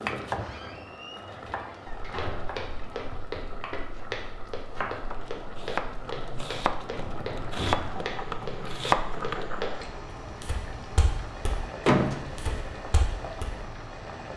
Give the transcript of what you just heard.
(no speech)